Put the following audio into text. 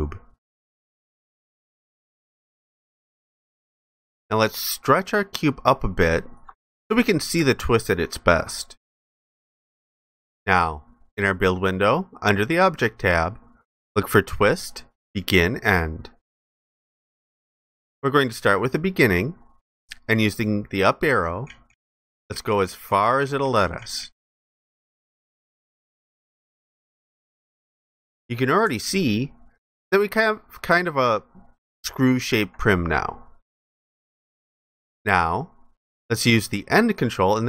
Now let's stretch our cube up a bit so we can see the twist at its best. Now, in our build window, under the Object tab, look for Twist, Begin, End. We're going to start with the beginning, and using the up arrow, let's go as far as it'll let us. You can already see that we have kind of a screw-shaped prim now. Now, let's use the End control and